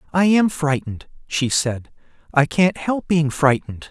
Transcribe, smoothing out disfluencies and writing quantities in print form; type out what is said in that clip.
"I am frightened," she said. "I can't help being frightened."